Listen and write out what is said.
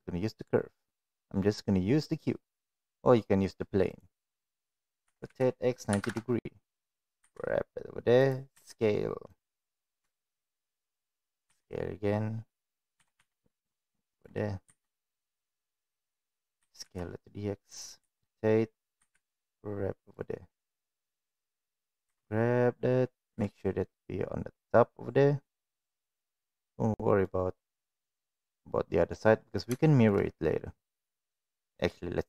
going to use the curve. I'm just going to use the cube. Or you can use the plane. Rotate X 90 degrees. Wrap it over there. Scale. Scale again. Over there. Scale it to the X. Rotate. Wrap over there. Grab that. Make sure that we are on the top over there. Don't worry about the other side because we can mirror it later. Actually, let's